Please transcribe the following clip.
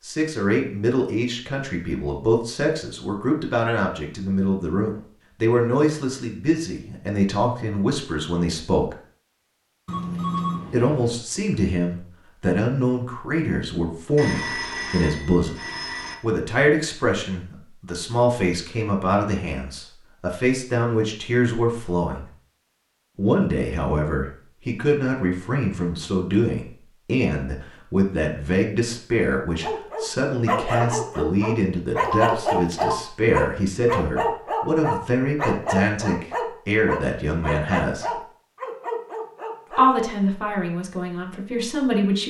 6 or 8 middle-aged country people of both sexes were grouped about an object in the middle of the room. They were noiselessly busy, and they talked in whispers when they spoke. It almost seemed to him that unknown craters were forming in his bosom. With a tired expression, the small face came up out of the hands, a face down which tears were flowing. One day, however, he could not refrain from so doing, and, with that vague despair which suddenly cast the lead into the depths of its despair, he said to her, "What a very pedantic air that young man has." All the time the firing was going on for fear somebody would shoot